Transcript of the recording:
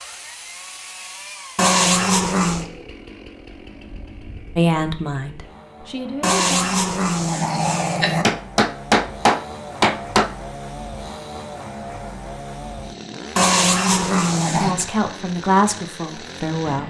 And mind. She do I'll scout from the Glasgow folk. Farewell.